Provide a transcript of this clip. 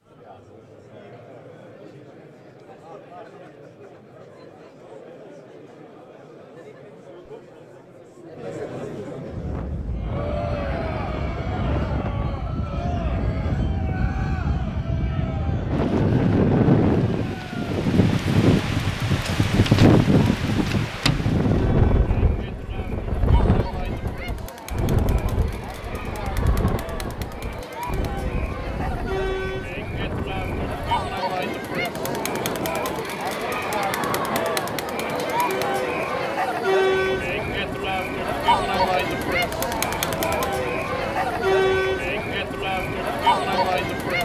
(no speech)